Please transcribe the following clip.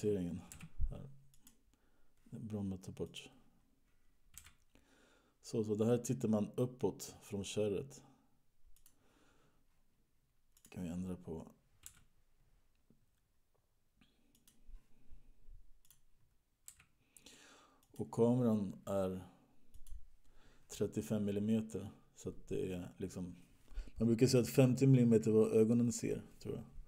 sorteringen här. Det är bra med att ta bort. Så det här tittar man uppåt från kärret. Kan vi ändra på. Och kameran är 35 mm, så att det är liksom, man brukar säga att 50 mm vad ögonen ser, tror jag.